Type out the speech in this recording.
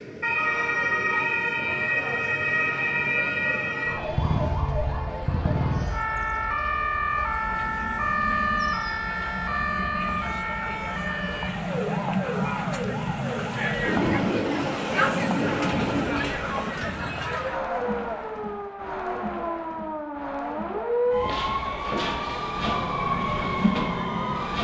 (no speech)